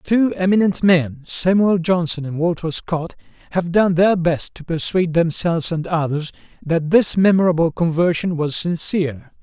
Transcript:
Two eminent men, Samuel Johnson and Walter Scott, have done their best to persuade themselves and others that this memorable conversion was sincere.